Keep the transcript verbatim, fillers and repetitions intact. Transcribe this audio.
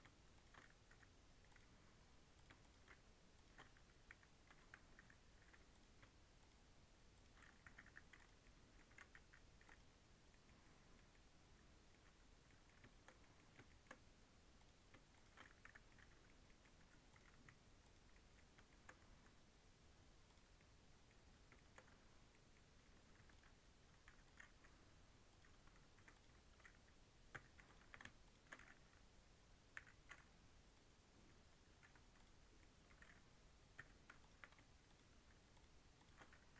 (no speech)